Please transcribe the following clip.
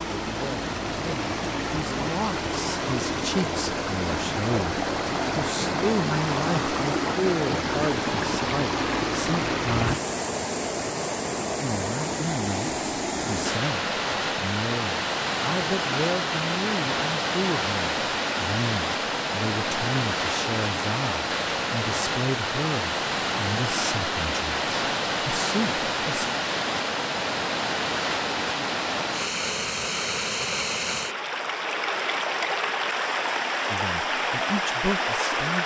His locks, his cheeks blush now, to slew my life by cruel hard despite, sink not. Nor in night he said, Nay, I but wailed the need and pleaded him. Then they returned to Shahrazad and displayed her in the second dress. The suit was that, and each book a star